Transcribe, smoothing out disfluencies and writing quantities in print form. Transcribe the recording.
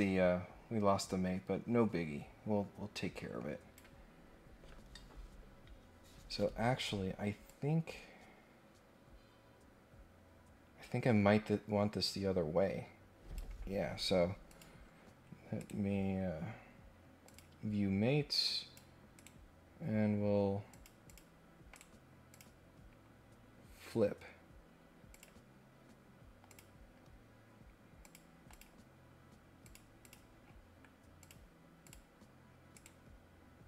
We lost a mate, but no biggie. We'll take care of it. So actually, I think I might want this the other way. Yeah, so let me view mates, and we'll flip.